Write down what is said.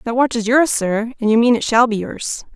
That watch is yours, sir, and you mean it shall be yours.